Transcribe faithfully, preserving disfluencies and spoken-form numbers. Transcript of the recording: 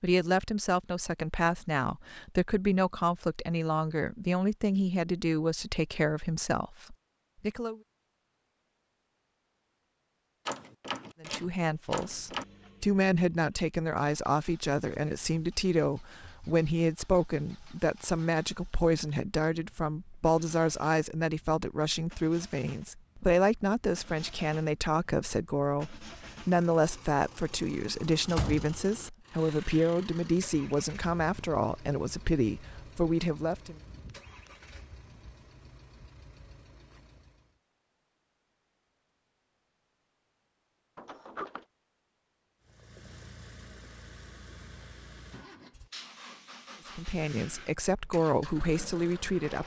But he had left himself no second path now. There could be no conflict any longer. The only thing he had to do was to take care of himself. Nicola than two handfuls. Two men had not taken their eyes off each other, and it seemed to Tito, when he had spoken, that some magical poison had darted from Baldassarre's eyes, and that he felt it rushing through his veins. "But I like not those French cannon they talk of," said Goro, none the less fat for two years' additional grievances. However, Piero de' Medici wasn't come after all, and it was a pity, for we'd have left him. Companions, except Goro, who hastily retreated up